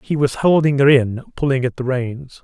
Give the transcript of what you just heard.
He was holding her in, pulling at the reins.